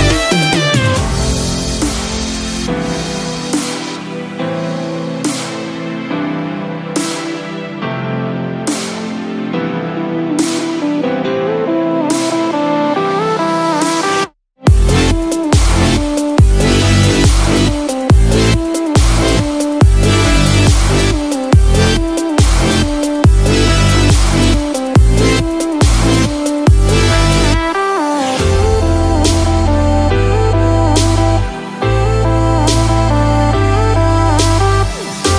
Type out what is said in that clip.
(no speech)